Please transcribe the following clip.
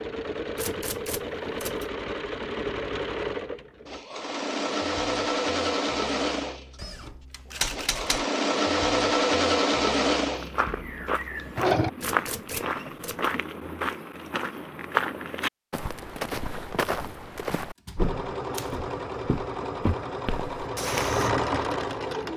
(no speech)